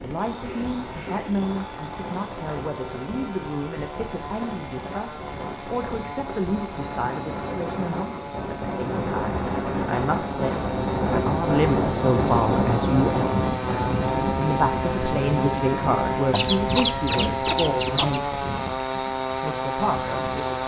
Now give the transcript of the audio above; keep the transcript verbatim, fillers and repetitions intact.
Delighted me, at that moment I could not tell whether to leave the room in a fit of angry disgust, or to accept the ludicrous side of the situation or not. At the same time, I must say, there are limits so far as you are concerned. In the back of the plain whistling card were a few hasty words scrawled in honest ink. Mister Parker, it was